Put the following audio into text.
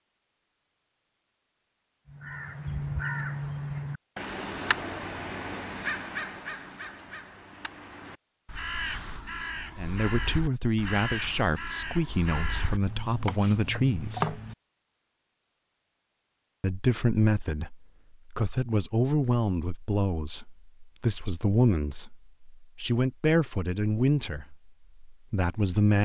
And there were 2 or 3 rather sharp, squeaky notes from the top of one of the trees. A different method. Cosette was overwhelmed with blows. This was the woman's. She went barefooted in winter. That was the man.